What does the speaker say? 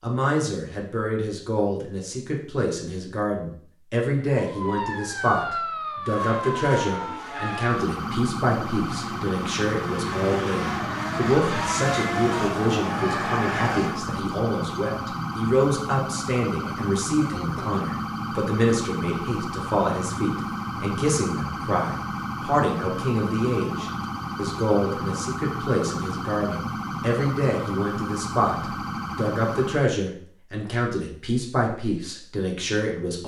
A miser had buried his gold in a secret place in his garden. Every day he went to the spot, dug up the treasure, and counted it piece by piece to make sure it was all there. The wolf had such a beautiful vision of his coming happiness that he almost wept. He rose up standing and received him with honor, but the minister made haste to fall at his feet, and kissing them, cried, "Pardon, O king of the age!" His gold in a secret place in his garden. Every day he went to the spot, dug up the treasure, and counted it piece by piece to make sure it was